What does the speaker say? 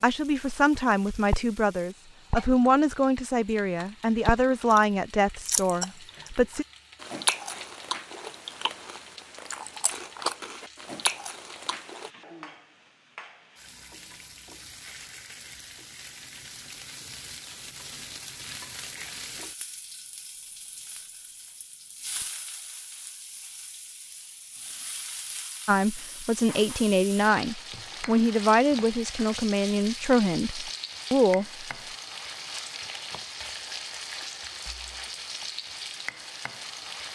I shall be for some time with my 2 brothers, of whom one is going to Siberia, and the other is lying at death's door. But time was in 1889, when he divided with his kennel companion Trohind rule.